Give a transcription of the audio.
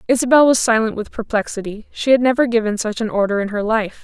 Isabel was silent with perplexity. She had never given such an order in her life.